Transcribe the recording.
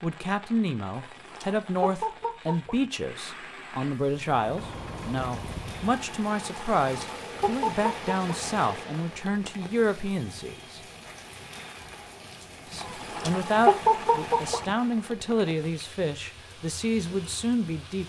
Would Captain Nemo head up north and beach us on the British Isles? No. Much to my surprise, he went back down south and returned to European seas. And without the astounding fertility of these fish, the seas would soon be deep